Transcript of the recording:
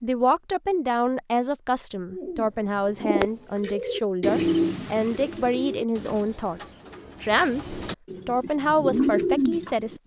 They walked up and down as of custom, Torpenhow's hand on Dick's shoulder, and Dick buried in his own thoughts. Tramp? Torpenhow was perfectly satisfied